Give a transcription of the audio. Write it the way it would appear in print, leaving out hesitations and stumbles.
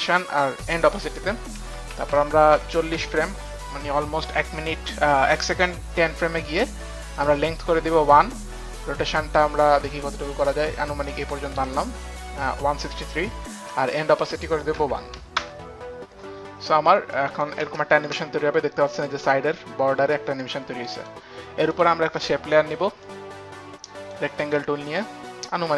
আর and অপাসিটিতে। তারপর আমরা 40 frame মানে অলমোস্ট 1 সেকেন্ড 10 ফ্রেমে গিয়ে আমরা লেংথ করে দিব 1। রোটেশনটা আমরা দেখি কতটুকু করা যায়, আনুমানিক এই পর্যন্ত আনলাম 163 আর এন্ড অপাসিটি করে দেব 1। সো আমার এখন এরকম একটা অ্যানিমেশন তৈরি হবে, দেখতে পাচ্ছেন যে সাইডের বর্ডারে একটা অ্যানিমেশন তৈরি হয়েছে। এর উপরে আমরা একটা শেপ লেয়ার নিব রেক্ট্যাঙ্গেল টুল নিয়ে, আনুমানিক